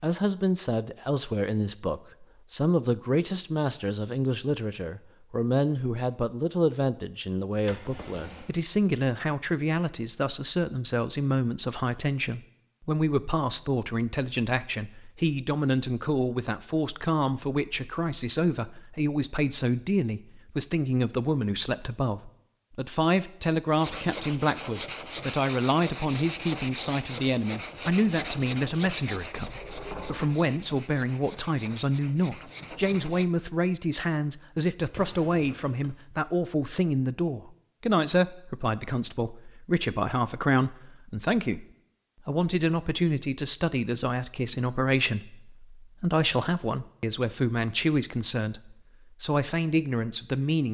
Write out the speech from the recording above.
As has been said elsewhere in this book, some of the greatest masters of English literature were men who had but little advantage in the way of book learning. It is singular how trivialities thus assert themselves in moments of high tension. When we were past thought or intelligent action, he, dominant and cool, with that forced calm for which, a crisis over, he always paid so dearly, was thinking of the woman who slept above. At 5, telegraphed Captain Blackwood that I relied upon his keeping sight of the enemy. I knew that to mean that a messenger had come, but from whence or bearing what tidings I knew not. James Weymouth raised his hands as if to thrust away from him that awful thing in the door. "Good night, sir," replied the constable, richer by half a crown, "and thank you." I wanted an opportunity to study the Zayat Kiss in operation, and I shall have one, as where Fu Manchu is concerned, so I feigned ignorance of the meaning